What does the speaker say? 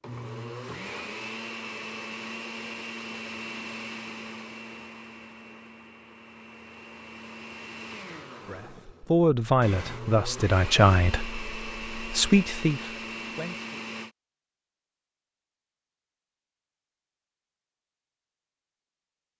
Forward violet, thus did I chide. Sweet thief, whence